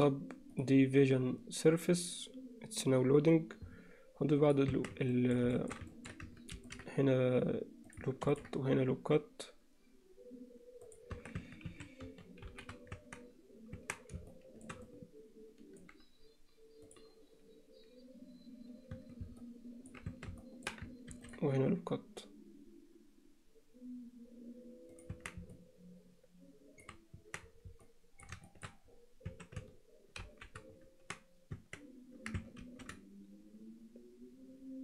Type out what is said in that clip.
subdivision surface it's now loading. هنضيف بعد هنا لوكات وهنا لوكات. وهنا لوكات.